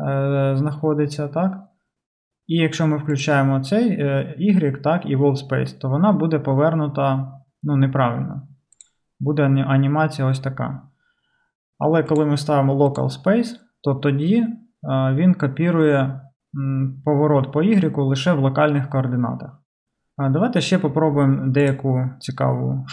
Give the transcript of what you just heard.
знаходиться, так? І якщо ми включаємо цей Y, так, і wallspace, то вона буде повернута, ну, неправильно. Буде анімація ось така. Але коли ми ставимо local space, то тоді він копірує поворот по Y лише в локальних координатах. Давайте ще попробуємо деяку цікаву